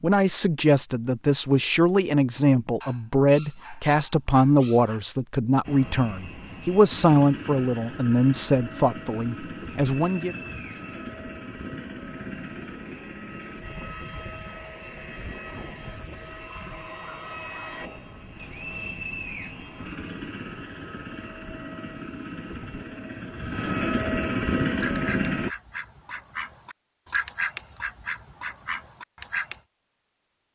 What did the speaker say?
when I suggested that this was surely an example of bread cast upon the waters that could not return. He was silent for a little and then said thoughtfully, as one gets...